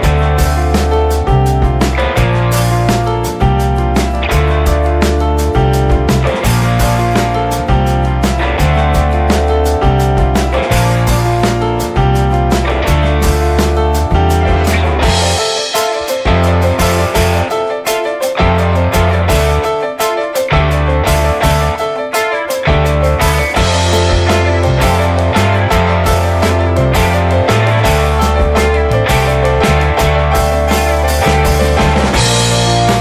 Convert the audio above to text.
(no speech)